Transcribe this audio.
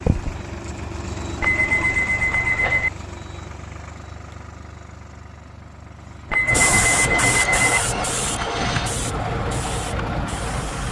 (no speech)